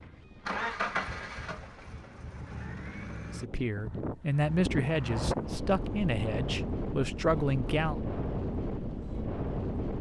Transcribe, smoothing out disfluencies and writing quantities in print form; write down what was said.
Appeared, and that Mr. Hedges, stuck in a hedge, was struggling